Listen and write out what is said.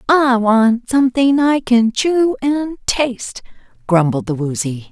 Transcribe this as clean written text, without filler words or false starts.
I want something I can chew and taste, grumbled the Woozy.